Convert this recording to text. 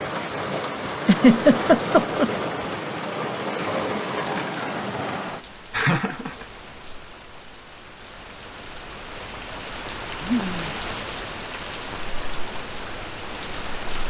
(no speech)